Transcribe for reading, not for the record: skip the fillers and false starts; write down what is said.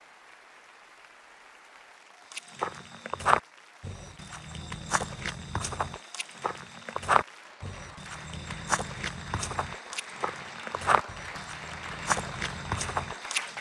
(no speech)